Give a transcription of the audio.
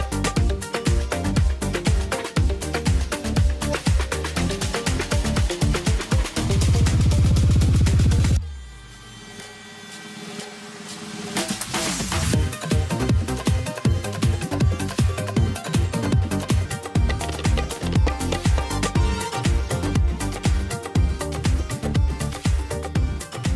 (no speech)